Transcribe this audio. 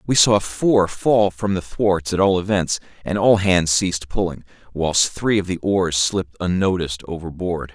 We saw 4 fall from the thwarts at all events, and all hands ceased pulling, whilst 3 of the oars slipped unnoticed overboard.